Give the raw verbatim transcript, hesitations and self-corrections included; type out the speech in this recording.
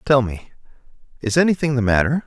Tell me, is anything the matter?